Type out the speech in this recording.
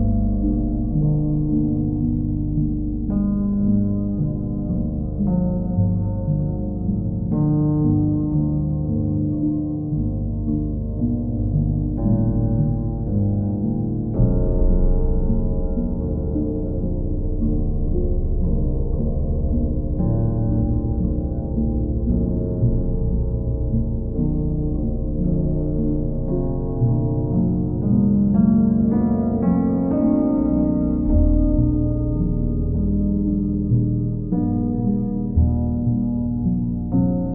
(no speech)